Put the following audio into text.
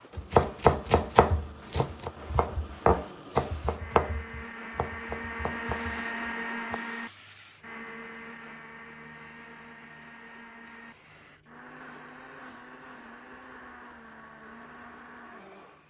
(no speech)